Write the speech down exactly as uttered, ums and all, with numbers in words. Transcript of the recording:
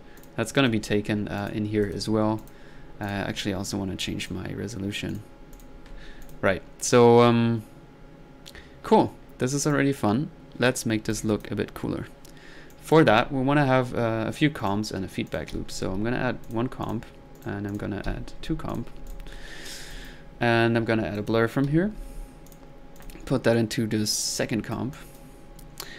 That's going to be taken uh, in here as well. Uh, actually, I also want to change my resolution. Right, so um, cool. This is already fun. Let's make this look a bit cooler. For that, we want to have uh, a few comps and a feedback loop. So I'm going to add one comp, and I'm going to add two comp. And I'm going to add a blur from here. Put that into the second comp.